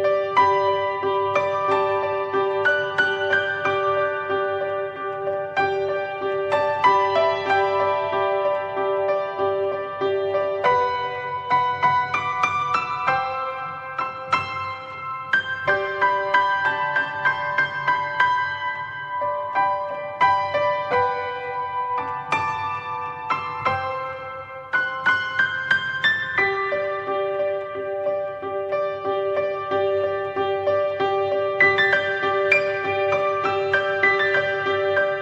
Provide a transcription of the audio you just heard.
(no speech)